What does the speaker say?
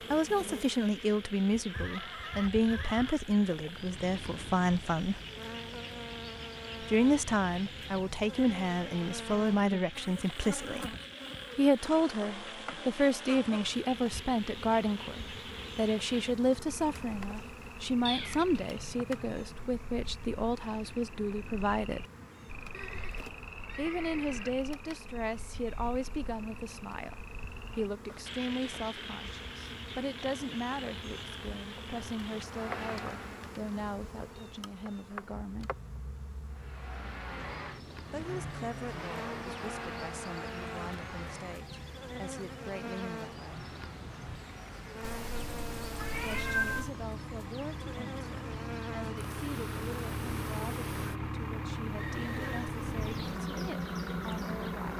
I was not sufficiently ill to be miserable, and being a pampered invalid was therefore fine fun. During this time, I will take you in hand and you must follow my directions implicitly. He had told her, the first evening she ever spent at Gardencourt, that if she should live to suffer enough, she might some day see the ghost with which the old house was duly provided. Even in his days of distress, he had always begun with a smile. He looked extremely self-conscious. "But it doesn't matter," he exclaimed, pressing her still harder, though now without touching a hem of her garment. Though he was clever at law, it was whispered by some that he would wind up on the stage, as he had great leaning that way. Question Isabel forbore to answer, as it exceeded the little interrogatory to which she had deemed it necessary to submit on her arrival.